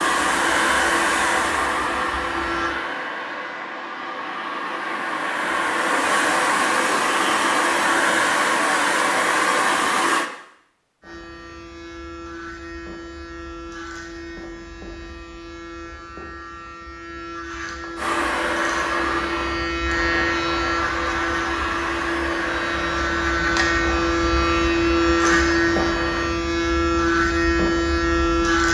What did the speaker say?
(no speech)